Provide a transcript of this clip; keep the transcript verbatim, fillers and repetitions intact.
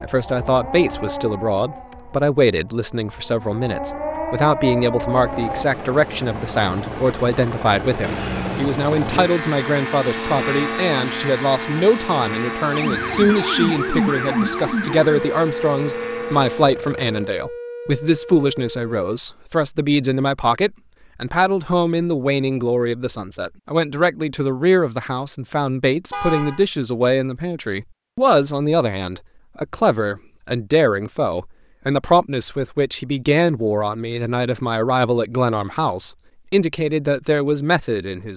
At first I thought Bates was still abroad, but I waited, listening for several minutes, without being able to mark the exact direction of the sound or to identify it with him. He was now entitled to my grandfather's property, and she had lost no time in returning as soon as she and Pickering had discussed together at the Armstrongs my flight from Annandale. With this foolishness I rose, thrust the beads into my pocket, and paddled home in the waning glory of the sunset. I went directly to the rear of the house and found Bates putting the dishes away in the pantry. He was, on the other hand, a clever and daring foe, and the promptness with which he began war on me the night of my arrival at Glenarm House indicated that there was method in his